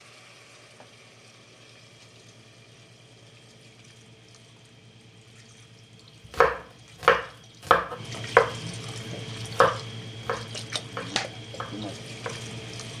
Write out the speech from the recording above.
(no speech)